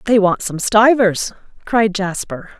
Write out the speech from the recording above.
"They want some stivers," cried Jasper.